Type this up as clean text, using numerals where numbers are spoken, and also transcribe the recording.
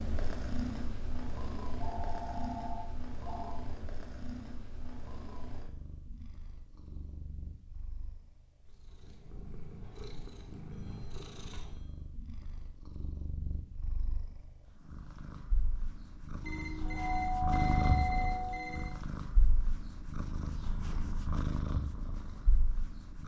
(no speech)